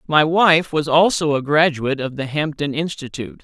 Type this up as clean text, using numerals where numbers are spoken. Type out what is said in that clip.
My wife was also a graduate of the Hampton Institute.